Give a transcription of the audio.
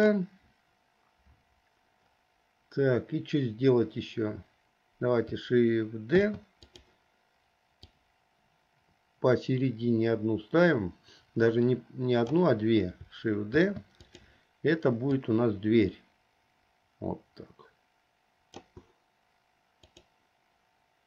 Так, и что сделать еще? Давайте Shift D. Посередине одну ставим. Даже не одну, а две. Shift D. Это будет у нас дверь. Вот так.